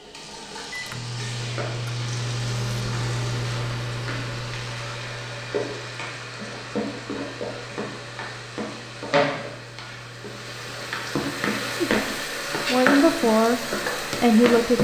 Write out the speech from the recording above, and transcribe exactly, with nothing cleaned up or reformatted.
One before, and he looked at